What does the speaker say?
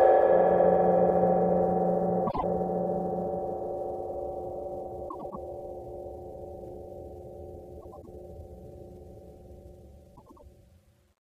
(no speech)